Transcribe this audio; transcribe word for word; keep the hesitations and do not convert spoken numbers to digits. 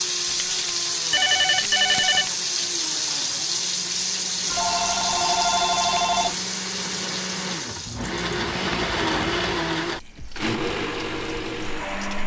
(no speech)